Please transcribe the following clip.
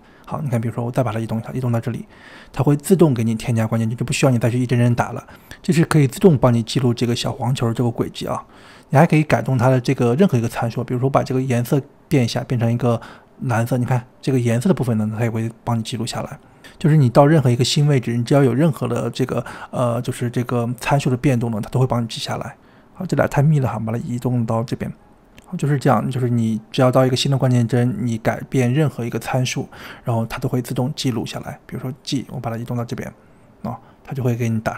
好，你看比如说我再把它移动一下，移动到这里，它会自动给你添加关键句，就不需要你再去一帧帧打了，这是可以自动帮你记录这个小黄球这个轨迹啊。你还可以改动它的这个任何一个参数，比如说把这个颜色变一下，变成一个蓝色，你看这个颜色的部分呢，它也会帮你记录下来。就是你到任何一个新位置，你只要有任何的这个就是这个参数的变动呢，它都会帮你记下来。好，这俩太密了哈，把它移动到这边。好，就是这样，就是你只要到一个新的关键帧，你改变任何一个参数，然后它都会自动记录下来。比如说 G， 我把它移动到这边，它就会给你打